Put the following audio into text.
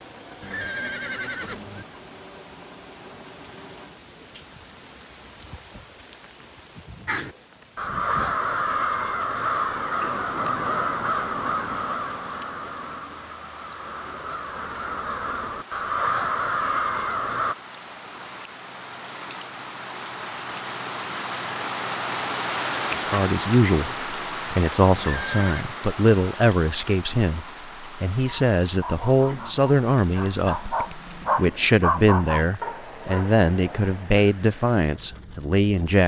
Hard as usual, and it's also a sign, but little ever escapes him, and he says that the whole Southern army is up, which should have been there, and then they could have bade defiance to Lee and Jackson.